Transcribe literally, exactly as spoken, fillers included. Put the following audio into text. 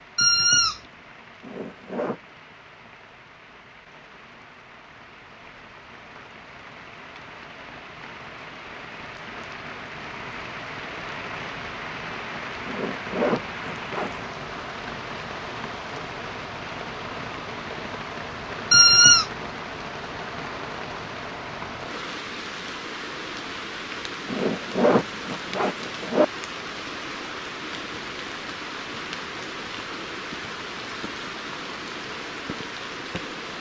(no speech)